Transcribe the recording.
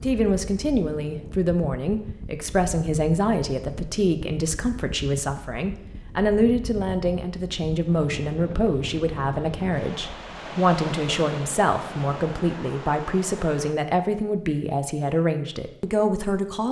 Stephen was continually, through the morning, expressing his anxiety at the fatigue and discomfort she was suffering, and alluded to landing and to the change of motion and repose she would have in a carriage, wanting to assure himself more completely by presupposing that everything would be as he had arranged it. Go with her to college.